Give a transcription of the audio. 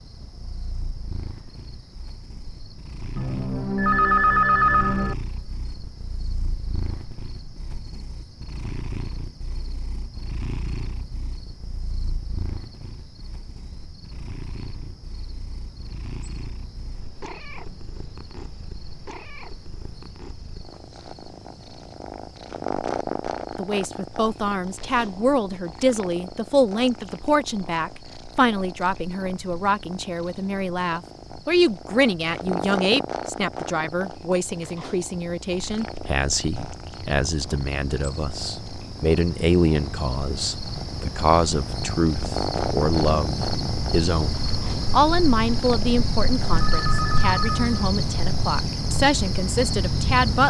Waist with both arms, Tad whirled her dizzily the full length of the porch and back, finally dropping her into a rocking chair with a merry laugh. "What are you grinning at, you young ape?" snapped the driver, voicing his increasing irritation. Has he, as is demanded of us, made an alien cause, the cause of truth or love, his own? All unmindful of the important conference, Tad returned home at 10 o'clock. The session consisted of Tad Butler